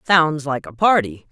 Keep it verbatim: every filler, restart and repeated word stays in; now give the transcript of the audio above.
Sounds like a party.